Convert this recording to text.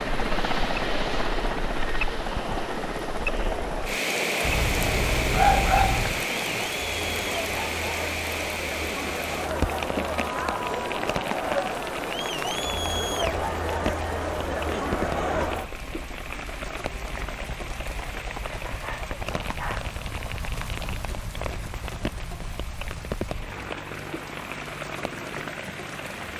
(no speech)